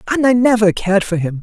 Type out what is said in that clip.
and I never cared for him.